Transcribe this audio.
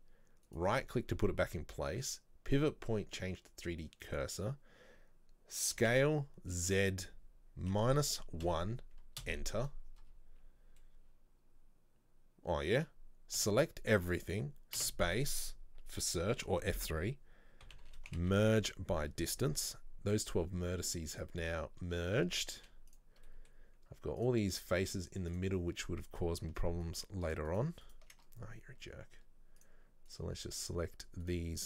right click to put it back in place, pivot point change to 3D cursor, scale Z -1, enter. Oh yeah, select everything, space for search or F3, merge by distance. Those 12 vertices have now merged. I've got all these faces in the middle, which would have caused me problems later on. Oh, you're a jerk. So let's just select these